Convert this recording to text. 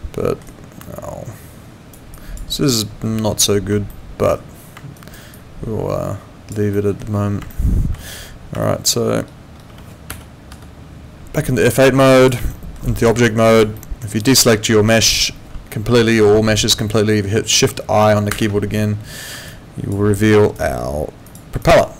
But oh, this is not so good, but we'll leave it at the moment. Alright, so back into F8 mode, into the object mode. If you deselect your mesh completely, or all meshes completely, if you hit Shift I on the keyboard again, you will reveal our propeller.